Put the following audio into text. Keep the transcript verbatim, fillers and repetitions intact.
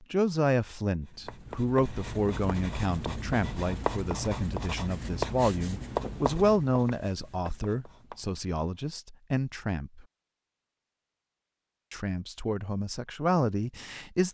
Josiah Flint, who wrote the foregoing account of tramp life for the second edition of this volume, was well known as author, sociologist, and tramp. Tramps toward homosexuality is